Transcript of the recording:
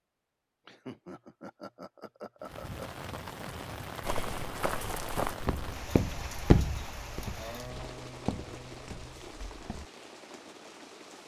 (no speech)